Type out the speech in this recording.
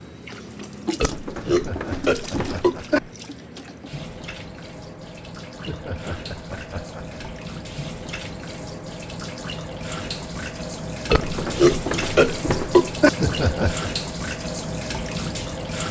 (no speech)